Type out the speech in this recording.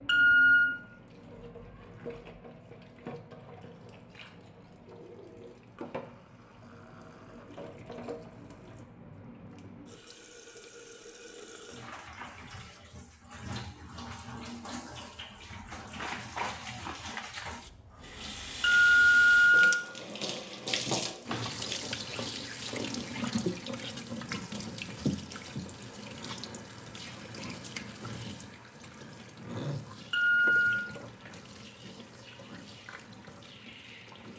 (no speech)